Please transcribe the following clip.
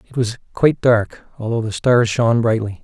It was quite dark, although the stars shone brightly.